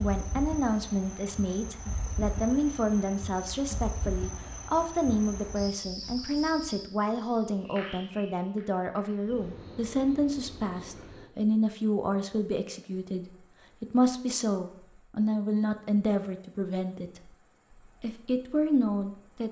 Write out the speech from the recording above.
When an announcement is made, let them inform themselves respectfully of the name of the person and pronounce it while holding open for them the door of your room. The sentence was passed, and in a few hours will be executed. It must be so, and I will not endeavor to prevent it. If it were known that